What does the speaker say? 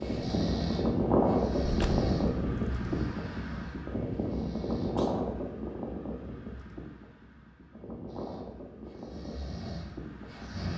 (no speech)